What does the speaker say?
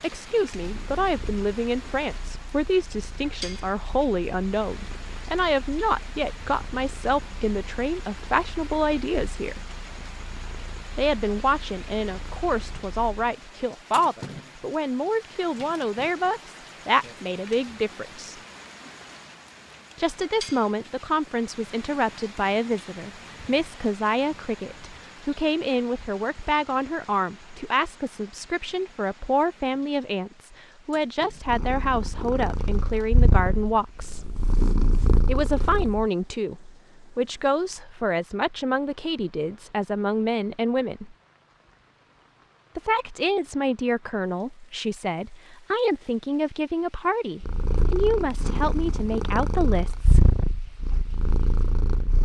Excuse me, but I have been living in France, where these distinctions are wholly unknown, and I have not yet got myself in the train of fashionable ideas here." They had been watching, and of course 'twas all right to kill a father, but when Mord killed one o' their bucks, that made a big difference. Just at this moment, the conference was interrupted by a visitor, Miss Keziah Cricket, who came in with her work-bag on her arm to ask a subscription for a poor family of ants who had just had their house hoed up in clearing the garden walks. It was a fine morning, too, which goes for as much among the katydids as among men and women. "The fact is, my dear Colonel," she said, "I am thinking of giving a party, and you must help me to make out the lists."